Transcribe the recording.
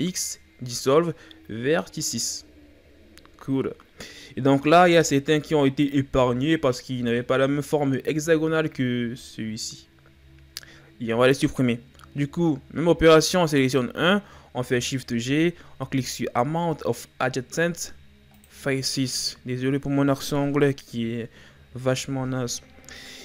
X dissolve vertices. Cool. Et donc là, il y a certains qui ont été épargnés parce qu'ils n'avaient pas la même forme hexagonale que celui-ci. Et on va les supprimer. Du coup, même opération, on sélectionne un, on fait Shift G, on clique sur Amount of Adjacent Faces. Désolé pour mon accent anglais qui est vachement naze.